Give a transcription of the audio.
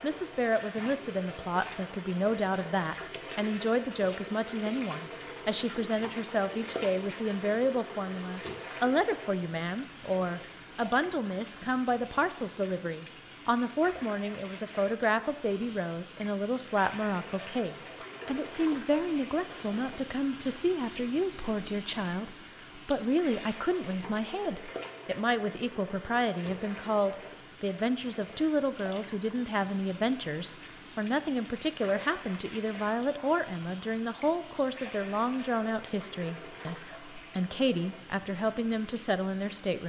Mrs. Barrett was enlisted in the plot, there could be no doubt of that, and enjoyed the joke as much as anyone, as she presented herself each day with the invariable formula, "A letter for you, ma'am," or "A bundle, miss, come by the parcels delivery." On the fourth morning it was a photograph of baby Rose in a little flat morocco case. "And it seemed very neglectful not to come to see after you, poor dear child. But really I couldn't raise my head." It might with equal propriety have been called The Adventures of Two Little Girls Who Didn't Have Any Adventures, for nothing in particular happened to either Violet or Emma during the whole course of their long drawn-out history, and Katy, after helping them to settle in their stateroom,